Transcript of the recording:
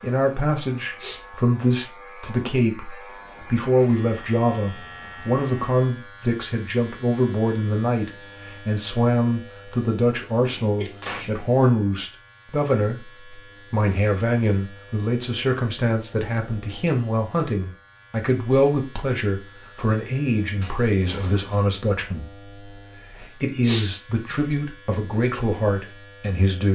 In our passage from this to the Cape, before we left Java, one of the convicts had jumped overboard in the night and swam to the Dutch arsenal at Hoornloost. Governor, Mynheer Vanion, relates a circumstance that happened to him while hunting. I could dwell with pleasure for an age in praise of this honest Dutchman. It is the tribute of a grateful heart and his due.